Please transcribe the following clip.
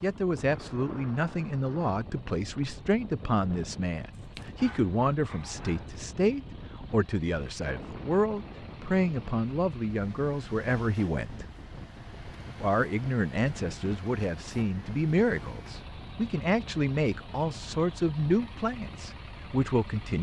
Yet there was absolutely nothing in the law to place restraint upon this man. He could wander from state to state or to the other side of the world, preying upon lovely young girls wherever he went. Our ignorant ancestors would have seemed to be miracles. We can actually make all sorts of new plants, which will continue